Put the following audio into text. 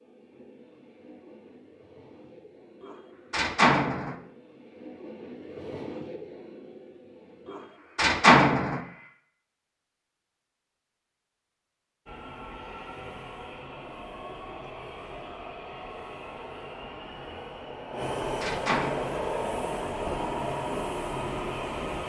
(no speech)